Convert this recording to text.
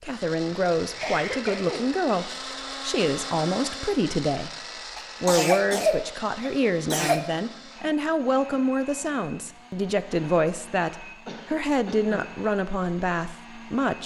Catherine grows quite a good-looking girl. She is almost pretty today," were words which caught her ears now and then, and how welcome were the sounds, dejected voice, that her head did not run upon Bath much